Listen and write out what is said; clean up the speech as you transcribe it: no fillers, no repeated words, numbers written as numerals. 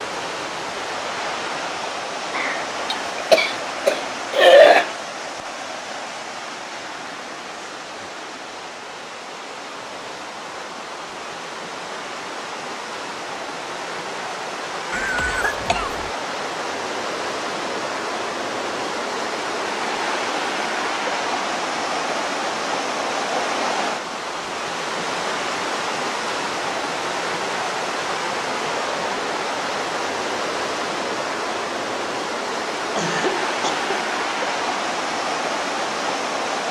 (no speech)